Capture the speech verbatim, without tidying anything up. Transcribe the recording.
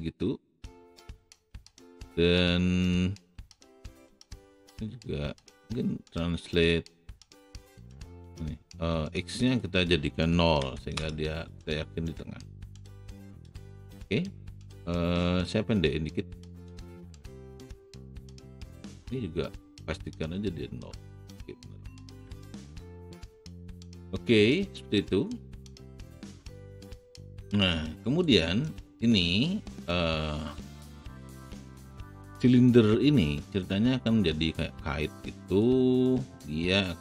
gitu. Dan ini juga mungkin translate ini, uh, X-nya kita jadikan nol sehingga dia kita yakin di tengah. Oke, uh, saya pendekin dikit. Ini juga pastikan aja dia nol. Oke, benar. Oke, seperti itu. Nah, kemudian ini uh, silinder ini ceritanya akan menjadi kayak kite gitu. Dia